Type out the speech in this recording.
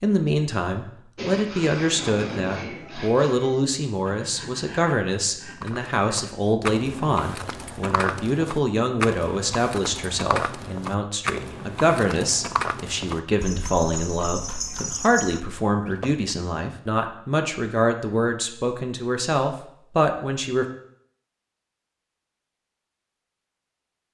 In the meantime, let it be understood that poor little Lucy Morris was a governess in the house of old Lady Fawn, when our beautiful young widow established herself in Mount Street. A governess, if she were given to falling in love, could hardly perform her duties in life, not much regard the words spoken to herself, but when she